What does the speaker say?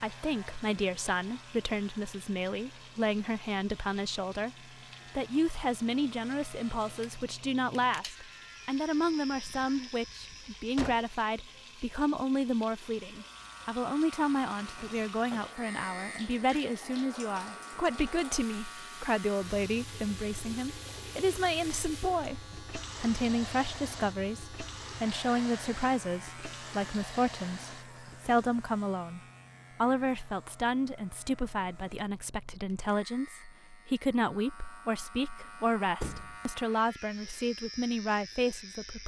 "I think, my dear son," returned Mrs. Maylie, laying her hand upon his shoulder, "that youth has many generous impulses which do not last, and that among them are some which, being gratified, become only the more fleeting. I will only tell my aunt that we are going out for an hour, and be ready as soon as you are." "God be good to me!" cried the old lady, embracing him. "It is my innocent boy!" Containing fresh discoveries, and showing that surprises, like misfortunes, seldom come alone. Oliver felt stunned and stupefied by the unexpected intelligence. He could not weep, or speak, or rest. Mr. Losberne received with many wry faces the